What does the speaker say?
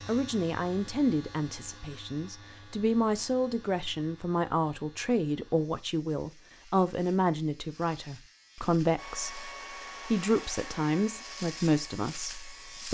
Originally I intended Anticipations to be my sole digression from my art or trade, or what you will, of an imaginative writer. Convex. He droops at times, like most of us.